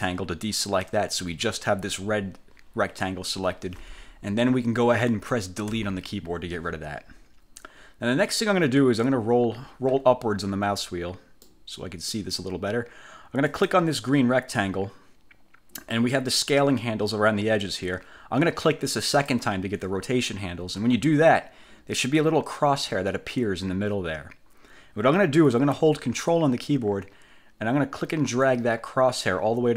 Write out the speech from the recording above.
rectangle to deselect that, so we just have this red rectangle selected. And then we can go ahead and press delete on the keyboard to get rid of that. And the next thing I'm going to do is I'm going to roll upwards on the mouse wheel so I can see this a little better. I'm going to click on this green rectangle, and we have the scaling handles around the edges here. I'm going to click this a second time to get the rotation handles, and when you do that, there should be a little crosshair that appears in the middle there. What I'm going to do is I'm going to hold Control on the keyboard, and I'm going to click and drag that crosshair all the way to